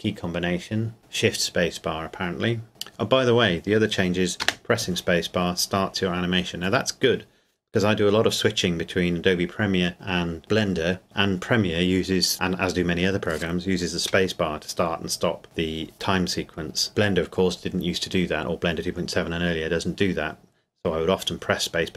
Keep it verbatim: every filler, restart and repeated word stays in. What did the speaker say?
key combination, shift spacebar apparently. Oh, by the way, the other change is pressing spacebar starts your animation. Now that's good, because I do a lot of switching between Adobe Premiere and Blender, and Premiere uses, and as do many other programs, uses the spacebar to start and stop the time sequence. Blender, of course, didn't used to do that, or Blender two point seven and earlier doesn't do that, so I would often press spacebar